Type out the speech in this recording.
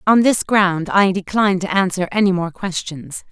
On this ground, I decline to answer any more questions.